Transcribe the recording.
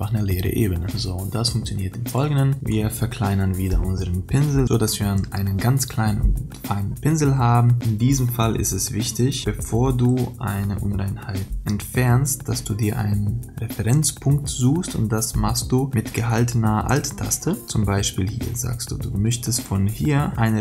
eine leere Ebene. So, und das funktioniert im Folgenden. Wir verkleinern wieder unseren Pinsel, so dass wir einen ganz kleinen und feinen Pinsel haben. In diesem Fall ist es wichtig, bevor du eine Unreinheit entfernst, dass du dir einen Referenzpunkt suchst, und das machst du mit gehaltener Alt-Taste. Zum Beispiel hier sagst du, du möchtest von hier eine